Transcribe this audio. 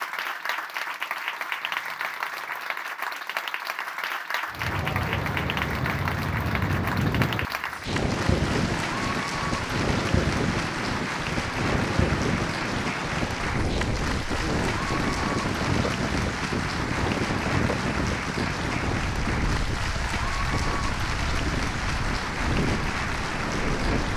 (no speech)